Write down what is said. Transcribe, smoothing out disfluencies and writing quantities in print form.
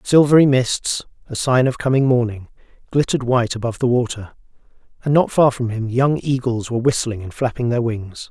Silvery mists, a sign of coming morning, glittered white above the water, and not far from him young eagles were whistling and flapping their wings.